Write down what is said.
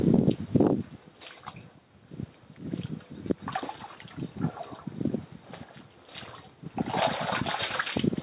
(no speech)